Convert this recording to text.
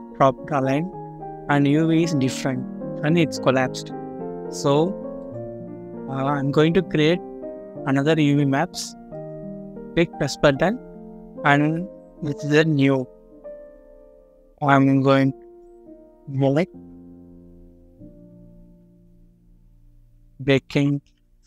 proper aligned, and UV is different and it's collapsed. So I'm going to create another UV maps. Click press button, and this is a new. I'm going to select baking